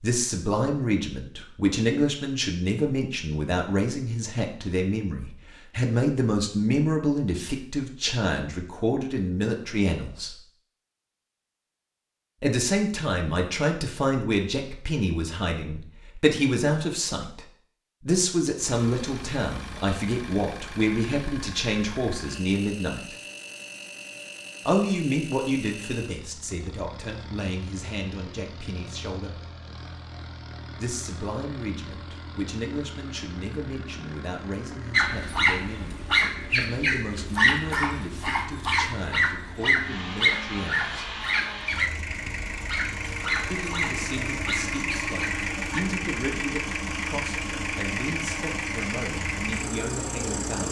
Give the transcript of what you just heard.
This sublime regiment, which an Englishman should never mention without raising his hat to their memory, had made the most memorable and effective charge recorded in military annals. At the same time, I tried to find where Jack Penny was hiding, but he was out of sight. This was at some little town, I forget what, where we happened to change horses near midnight. "Oh, you meant what you did for the best," said the doctor, laying his hand on Jack Penny's shoulder. This sublime regiment, which an Englishman should never mention without raising his hat to their memory, had made the most memorable and effective charge recorded in military annals. Quickly descended the steep slope, into the rivulet, crossed, and then stopped for a moment beneath the overhanging bough